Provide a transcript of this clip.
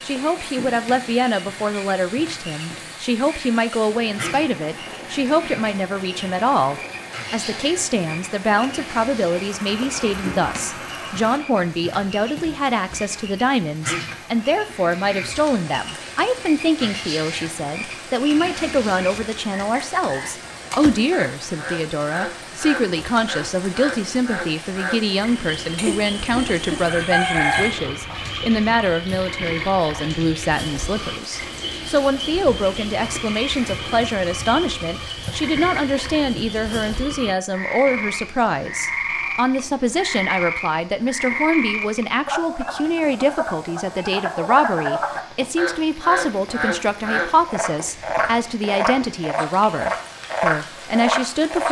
She hoped he would have left Vienna before the letter reached him. She hoped he might go away in spite of it. She hoped it might never reach him at all. As the case stands, the balance of probabilities may be stated thus. John Hornby undoubtedly had access to the diamonds, and therefore might have stolen them. "I have been thinking, Theo," she said, "that we might take a run over the channel ourselves." "Oh dear," said Theodora, secretly conscious of a guilty sympathy for the giddy young person who ran counter to Brother Benjamin's wishes in the matter of military balls and blue satin slippers. So when Theo broke into exclamations of pleasure and astonishment, she did not understand either her enthusiasm or her surprise. "On the supposition," I replied, "that Mr. Hornby was in actual pecuniary difficulties at the date of the robbery, it seems to me possible to construct a hypothesis as to the identity of the robber." And as she stood before